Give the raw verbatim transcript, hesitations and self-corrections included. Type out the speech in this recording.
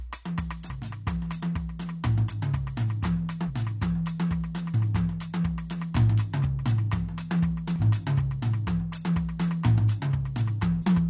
(no speech)